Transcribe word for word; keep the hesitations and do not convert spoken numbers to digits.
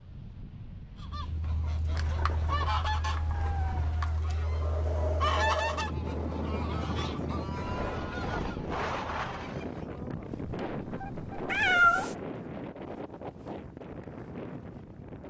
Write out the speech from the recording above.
(no speech)